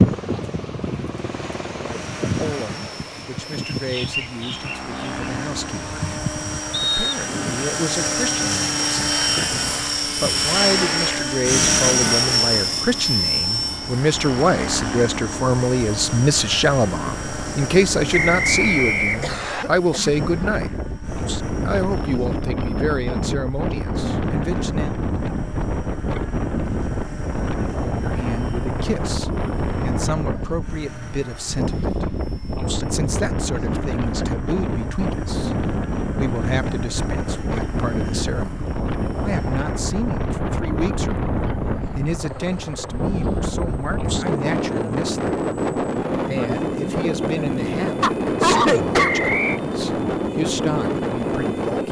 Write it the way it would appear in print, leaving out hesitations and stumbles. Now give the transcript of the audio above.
Poland, which Mr. Graves had used in speaking to the housekeeper. Apparently, it was a Christian name at some time. But why did Mr. Graves call the woman by her Christian name when Mr. Weiss addressed her formally as Mrs. Schallibaum? In case I should not see you again, I will say good night. I hope you won't think me very unceremonious. And Vincent, your hand with a kiss and some appropriate bit of sentiment. Since that sort of thing is tabooed between us, we will have to dispense with that part of the ceremony. I have not seen him for 3 weeks or more, and his attentions to me were so marked I naturally missed them. And if he has been in the habit of sitting in chairs, you stop.